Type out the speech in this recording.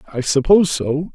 I suppose so.